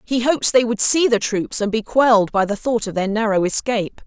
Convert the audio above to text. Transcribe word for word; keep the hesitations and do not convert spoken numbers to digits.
He hoped they would see the troops and be quelled by the thought of their narrow escape.